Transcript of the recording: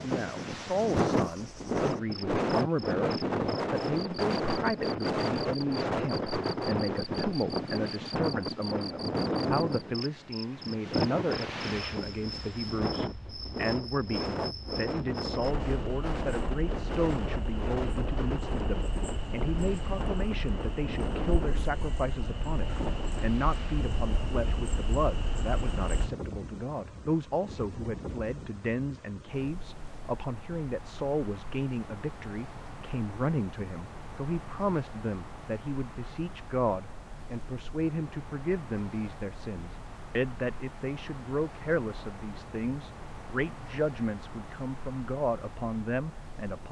Now, Saul's son agreed with his armor bearer that they would go privately to the enemy's camp and make a tumult and a disturbance among them. How the Philistines made another expedition against the Hebrews and were beaten. Then did Saul give orders that a great stone should be rolled into the midst of them, and he made proclamation that they should kill their sacrifices upon it, and not feed upon the flesh with the blood. That was not acceptable to God. Those also who had fled to dens and caves, upon hearing that Saul was gaining a victory, came running to him. So he promised them that he would beseech God, and persuade him to forgive them these their sins, and that if they should grow careless of these things, great judgments would come from God upon them and upon